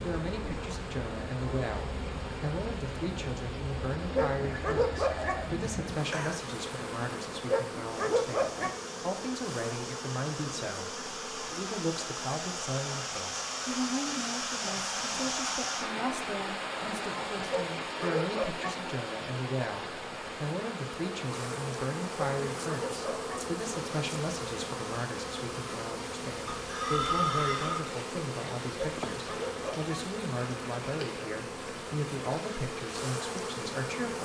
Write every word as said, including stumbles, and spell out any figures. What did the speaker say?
There are many pictures of Jonah and the whale, and one of the three children in the burning fiery furnace. Buddha sent special messages for the martyrs as we can well understand. All things are ready if the mind be so. Buddha looks the clouded sun in the face. He remains north of us, the social step from last day and step towards day. There are many pictures of Jonah and the whale, and one of the three children in the burning fiery furnace. Buddha sent special messages for the martyrs as we can well understand. There is one very wonderful thing about all these pictures. While there's so many martyrs lie buried here, and yet all the pictures and inscriptions are cheerful.